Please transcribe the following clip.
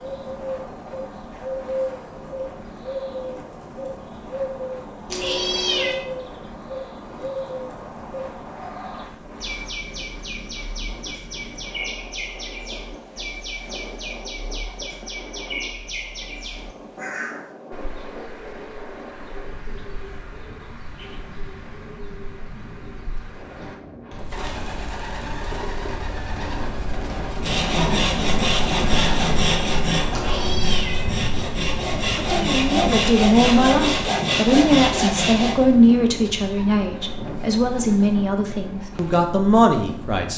Lived even all my life, but in their absence they have grown nearer to each other in age, as well as in many other things. Who got the money? Cried